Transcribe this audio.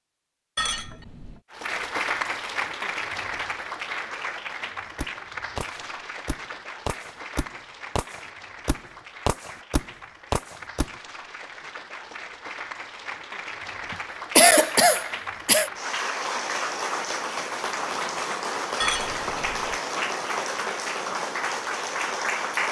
(no speech)